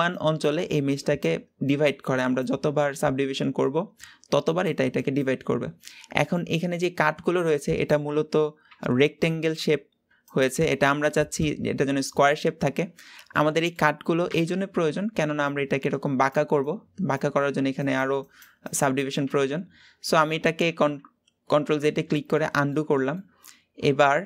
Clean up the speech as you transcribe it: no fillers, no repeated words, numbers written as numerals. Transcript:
1 অঞ্চলে এই মেশটাকে ডিভাইড করে, আমরা যতবার সাবডিভিশন করব ততবার এটাকে ডিভাইড করবে। এখন এখানে যে কাটগুলো রয়েছে এটা মূলত রেক্টেঙ্গেল শেপ হয়েছে, এটা আমরা চাচ্ছি এটা যেন স্কোয়ার শেপ থাকে। আমাদের এই কাটগুলো এই জন্য প্রয়োজন কেননা আমরা এটাকে এরকম বাঁকা করব, বাঁকা করার জন্য এখানে আরও সাবডিভিশন প্রয়োজন। সো আমি এটাকে কন্ট্রোল জেটে ক্লিক করে আনডু করলাম। এবার